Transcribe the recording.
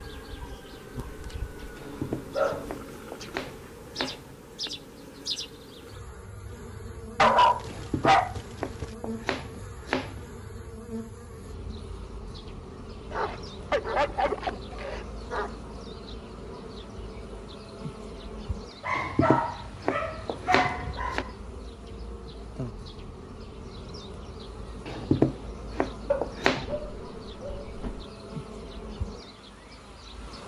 (no speech)